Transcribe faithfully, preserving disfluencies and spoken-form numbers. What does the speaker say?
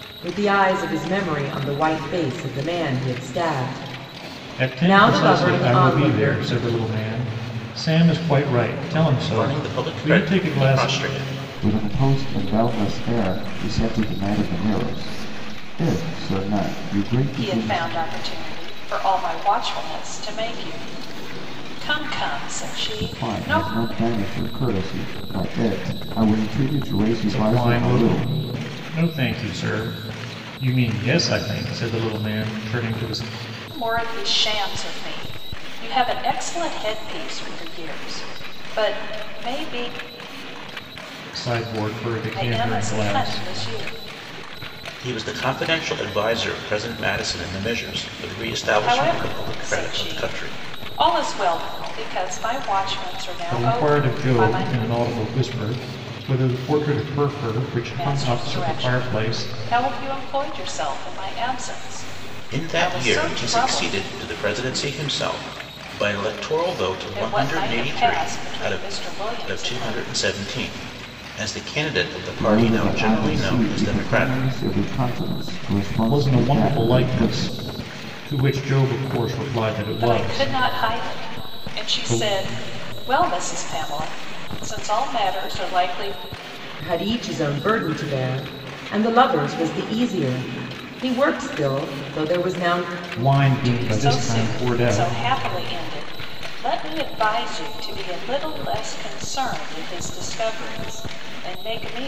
with the eyes of his memory on the white face of the man he had stabbed. At ten now precisely, I will be there, said the little man. Sam is quite right. Tell him so. Will you take a glass of... With an imposed and boundless air, he said to the man of the mirrors, If, Sir Knight, you great He had found opportunity for all my watchfulness to make you. Come, come, said she. Fine, no. has no plan of your courtesy. By it, I would entreat you to raise your glass a little. No, thank you, sir. You mean yes, I think, said the little man, turning to his... More of these shams with me. You have an excellent headpiece for your years, but maybe... Sideboard for a decanter and glass. He was the confidential advisor of President Madison and the measures for the re-establishment However, of public credit of the country. All is well, because my watchments are now over. He inquired of Joe in an audible whisper whether the portrait of Purfur, which hung opposite the fireplace... How have you employed yourself in my absence? In that year, so he succeeded to the presidency himself by an electoral vote of one hundred eighty-three out of, out of two hundred seventeen, as the candidate of the party now generally known as Democratic. It wasn't a wonderful likeness, to which Job, of course, replied that it was. But I could not hide it, and she said, well, Missus Pamela, since all matters are likely... Had each his own burden to bear, and the lover's was the easier. He worked still, though there was now... Wine being by this time poured out. So happily ended. Let me advise you to be a little less concerned with his discoveries, and make me